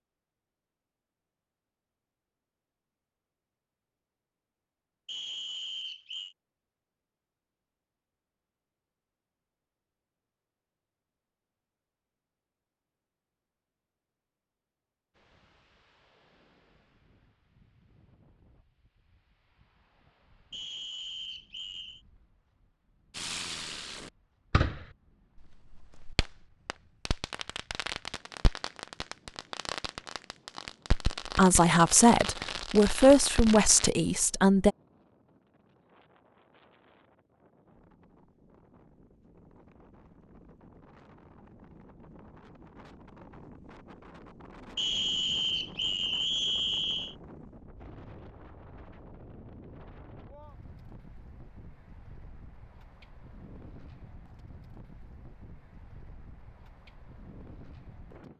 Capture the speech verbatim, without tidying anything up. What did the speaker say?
As I have said, we're first from west to east and then